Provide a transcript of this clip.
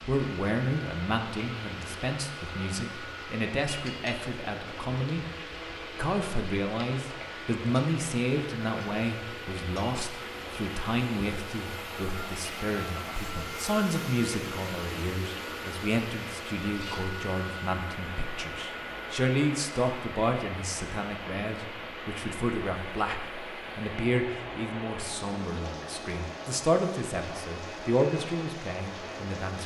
Will Werner and Matt Dean had dispensed with music in a desperate effort at economy. Karff had realised that money saved in that way was lost through time wasted with dispiriting people. Sounds of music caught our ears as we entered the studio courtyard of Manton Pictures. Charlize stalked about in his satanic red, which would photograph black and appear even more sombre on the screen. At the start of this episode, the orchestra was playing in the dance